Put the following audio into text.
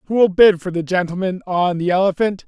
Who will bid for the gentleman on the elephant?